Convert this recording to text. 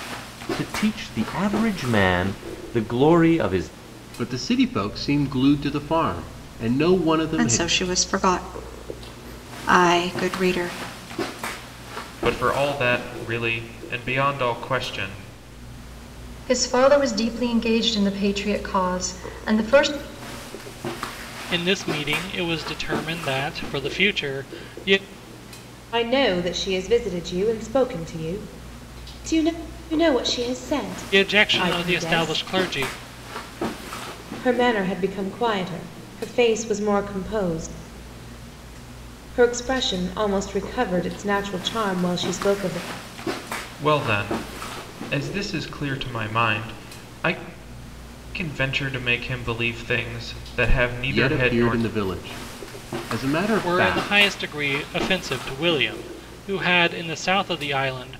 to teach the average man the glory of his... But the city folks seemed glued to the farm, and no one of them And so she was forgot. Aye, good reader. But for all that, really, and beyond all question, his father was deeply engaged in the patriot cause, and the first... In this meeting, it was determined that, for the future, I know that she has visited you and spoken to you. Do you know what she has said? The ejection of the established clergy. Her manner had become quieter. Her face was more composed. Her expression almost recovered its natural charm while she spoke of it. Well then, as this is clear to my mind, I can venture to make him believe things that have neither head nor... Yet appeared in the village. As a matter of fact... were in the highest degree offensive to William, who had in the south of the island